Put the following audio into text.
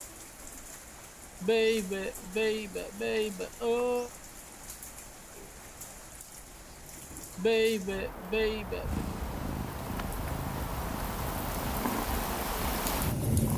Baby, baby, baby, oh. Baby, baby.